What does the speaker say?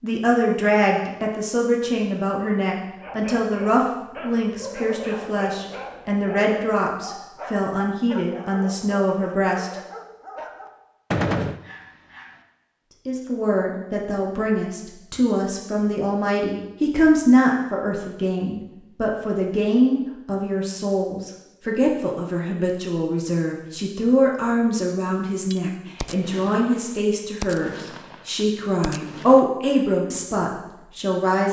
The other dragged at the silver chain about her neck until the rough links pierced her flesh, and the red drops fell unheeded on the snow of her breast. Is the word that thou bringest to us from the Almighty. He comes not for earthly gain, but for the gain of your souls." Forgetful of her habitual reserve, she threw her arms around his neck, and drawing his face to hers, she cried, "O Abram, spot shall rise